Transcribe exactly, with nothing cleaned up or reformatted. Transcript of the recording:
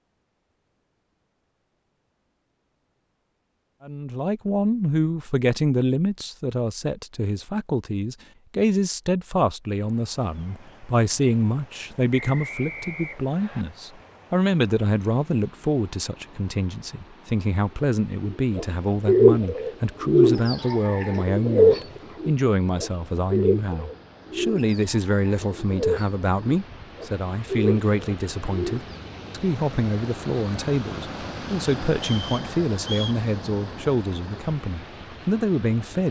And like one who, forgetting the limits that are set to his faculties, gazes steadfastly on the sun, by seeing much they become afflicted with blindness. I remembered that I had rather looked forward to such a contingency, thinking how pleasant it would be to have all that money, and cruise about the world in my own yacht, enjoying myself as I knew how. "Surely this is very little for me to have about me," said I, feeling greatly disappointed, ski hopping over the floor and tables, also perching quite fearlessly on the heads or shoulders of the company, and that they were being fed